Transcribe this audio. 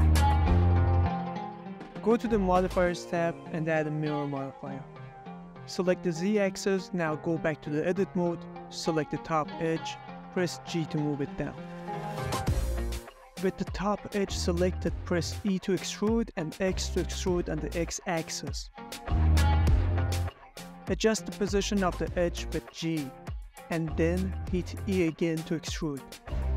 Go to the Modifiers tab and add a mirror modifier. Select the Z-axis, now go back to the edit mode, select the top edge, press G to move it down. With the top edge selected, press E to extrude and X to extrude on the X-axis. Adjust the position of the edge with G, and then hit E again to extrude.